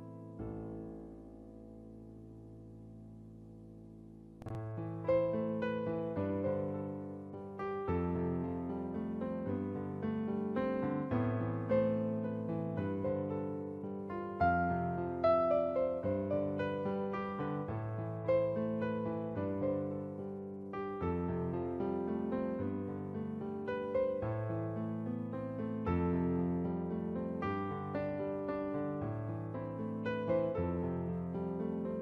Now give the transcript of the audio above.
(no speech)